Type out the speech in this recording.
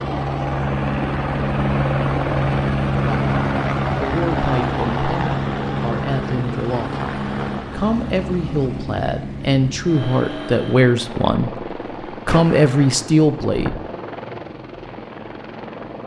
Come every hill-clad and true heart that wears one. Come every steel blade